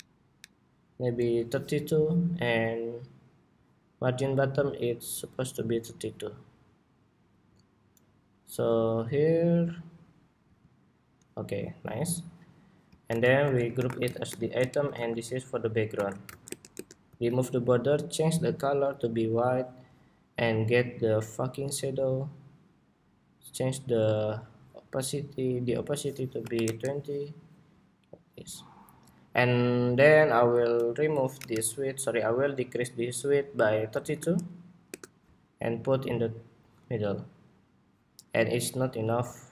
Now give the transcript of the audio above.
maybe 32, and margin bottom it's supposed to be 32. So here, okay, nice. And then we group it as the item, and this is for the background. Remove the border, change the color to be white, and get the fucking shadow. Change the opacity to be 20, like this. And then I will remove this width, I will decrease this width by 32 and put in the middle. And it's not enough